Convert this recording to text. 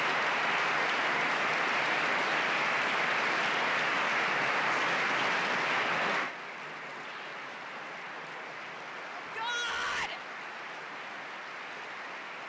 (no speech)